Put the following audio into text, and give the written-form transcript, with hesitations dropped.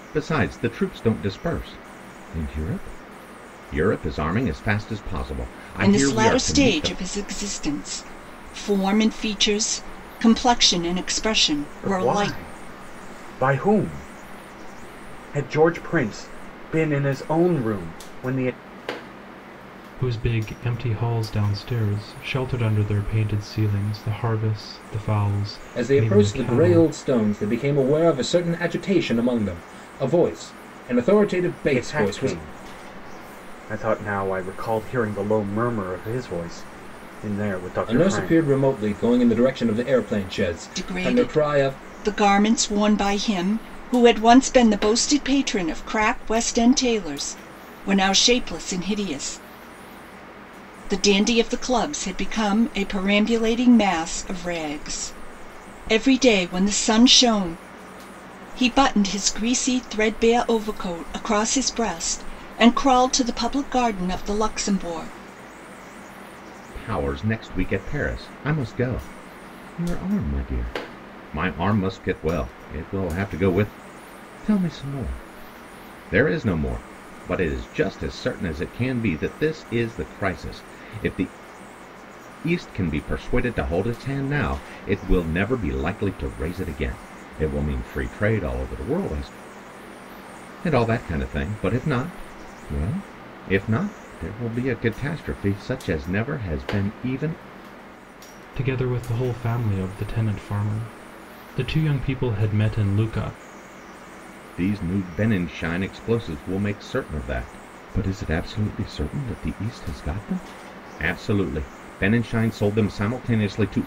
Besides, the troops don't disperse. And Europe? Europe is arming as fast as possible. In this latter stage of his existence, form and features, complexion and expression were alike. By whom? Had George Prince been in his own room when the... Whose big, empty halls downstairs sheltered under their painted ceilings the harvests, the fowls... As they approached the grey old stones, they became aware of a certain agitation among them. A voice, an authoritative bass voice was... I thought now I recalled hearing the low murmur of his voice in there with Dr. Frank. A nurse appeared remotely, going in the direction of the airplane sheds, and a cry of... The garments worn by him, who had once been the boasted patron of crack West End tailors, were now shapeless and hideous. The dandy of the clubs had become a perambulating mass of rags. Every day when the sun shone, he buttoned his greasy, threadbare overcoat across his breast and crawled to the public garden of the Luxembourg. Powers next week at Paris. I must go. Your arm, my dear. My arm must get well. It will have to go with... Tell me some more. There is no more. But it is just as certain as it can be that this is the crisis. If the East can be persuaded to hold its hand now, it will never be likely to raise it again. It will mean free trade all over the world, and all that kind of thing. But if not, well, if not, there will be a catastrophe such as never has been even... Together with the whole family of the tenant farmer, the two young people had met in Lucca. These new Benenschein explosives will make certain of that. But is it absolutely certain that the East has got them? Absolutely. Benenschein sold them simultaneously to